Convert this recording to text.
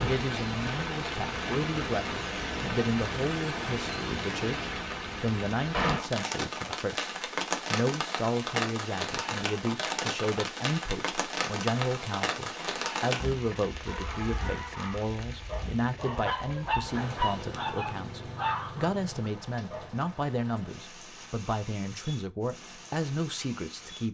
It is a marvelous fact worthy of record that in the whole history of the Church, from the 19th century to the first, no solitary example can be adduced to show that any Pope or General Council ever revoked the decree of faith and morals enacted by any preceding pontiff or council. God estimates men not by their numbers, but by their intrinsic worth, has no secrets to keep